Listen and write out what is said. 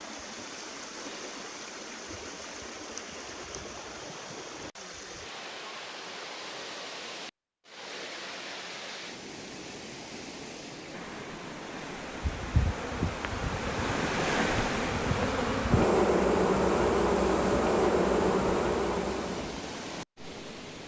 (no speech)